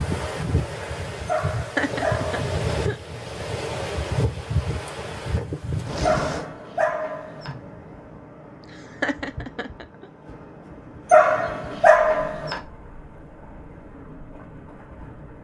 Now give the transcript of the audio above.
(no speech)